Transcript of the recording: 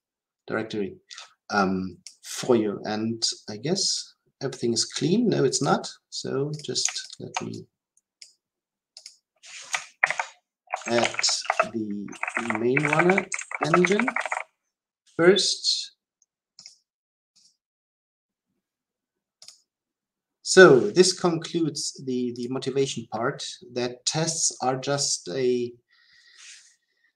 directory for you. And I guess everything is clean. No, it's not. So just let me add the main runner engine first. So this concludes the motivation part. That tests are just a